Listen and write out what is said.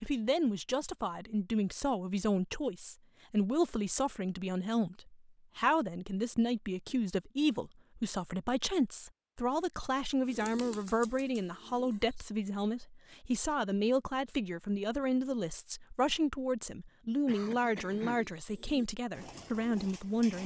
if he then was justified in doing so of his own choice, and wilfully suffering to be unhelmed, how then can this knight be accused of evil who suffered it by chance? Through all the clashing of his armour reverberating in the hollow depths of his helmet, he saw the mail-clad figure from the other end of the lists rushing towards him, looming larger and larger as they came together, around him with wonder